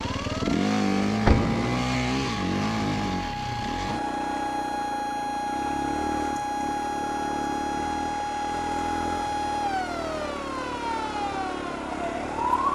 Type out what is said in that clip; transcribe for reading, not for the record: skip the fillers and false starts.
(no speech)